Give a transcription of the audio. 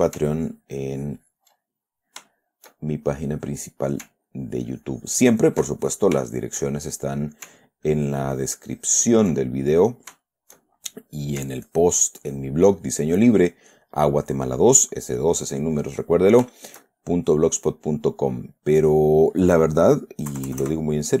Patreon en mi página principal de YouTube. Siempre, por supuesto, las direcciones están en la descripción del video y en el post en mi blog Diseño Libre a Guatemala 2, ese 2 es en números, recuérdelo, .blogspot.com. Pero la verdad, y lo digo muy en serio,